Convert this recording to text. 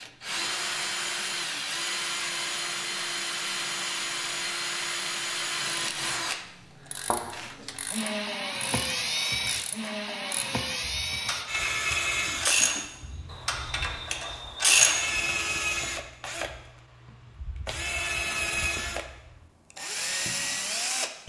(no speech)